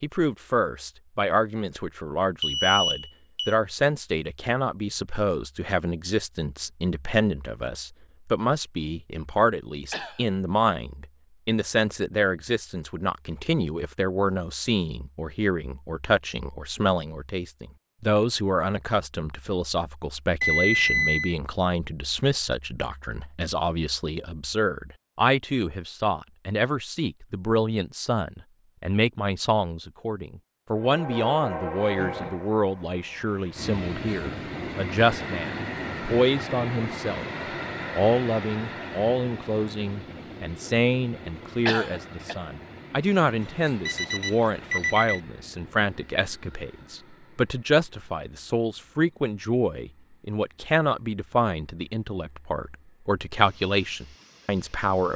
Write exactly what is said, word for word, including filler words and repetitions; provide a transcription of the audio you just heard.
He proved first, by arguments which were largely valid, that our sense data cannot be supposed to have an existence independent of us, but must be, in part at least, in the mind, in the sense that their existence would not continue if there were no seeing, or hearing, or touching, or smelling, or tasting. Those who are unaccustomed to philosophical speculation may be inclined to dismiss such a doctrine as obviously absurd. I too have sought, and ever seek, the brilliant sun, and make my songs according. For one beyond the warriors of the world lies surely symboled here, a just man, poised on himself, all-loving, all-enclosing, and sane and clear as the sun. I do not intend this as a warrant for wildness and frantic escapades, but to justify the soul's frequent joy in what cannot be defined to the intellect part, or to calculation. Mind's power